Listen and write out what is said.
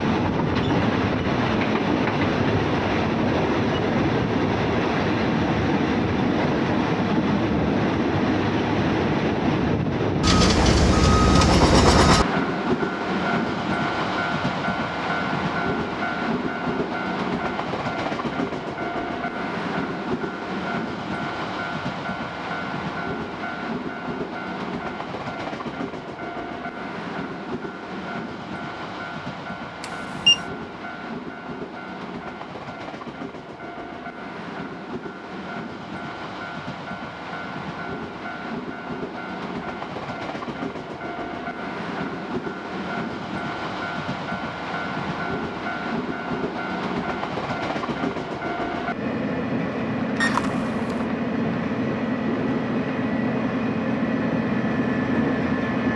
(no speech)